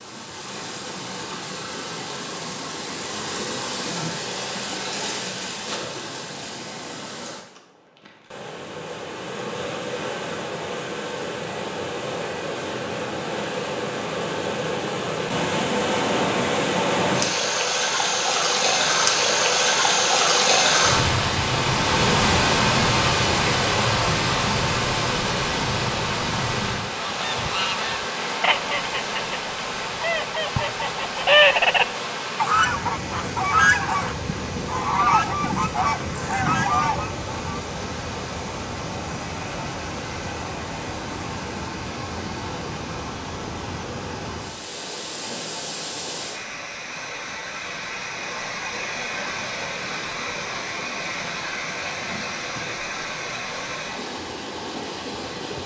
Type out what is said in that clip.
(no speech)